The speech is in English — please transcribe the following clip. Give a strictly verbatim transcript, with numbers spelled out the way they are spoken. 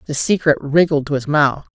The secret wriggled to his mouth.